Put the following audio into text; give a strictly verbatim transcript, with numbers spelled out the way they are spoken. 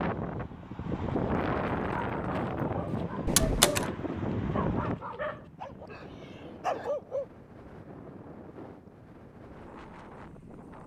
(no speech)